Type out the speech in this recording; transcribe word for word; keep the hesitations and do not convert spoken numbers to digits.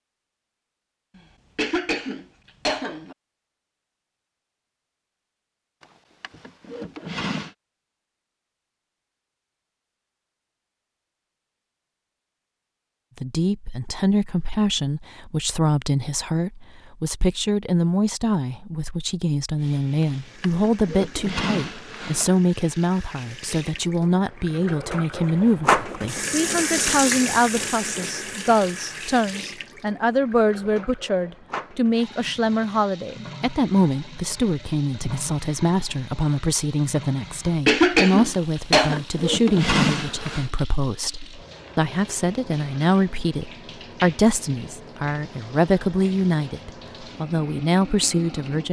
The deep and tender compassion which throbbed in his heart was pictured in the moist eye with which he gazed on the young man. You hold the bit too tight, and so make his mouth hard, so that you will not be able to make him maneuver quickly. Three hundred thousand albatrosses, gulls, terns, and other birds were butchered to make a Schlemmer holiday. At that moment, the steward came in to consult his master upon the proceedings of the next day, and also with regard to the shooting party which had been proposed. I have said it, and I now repeat it. Our destinies are irrevocably united, although we now pursue divergent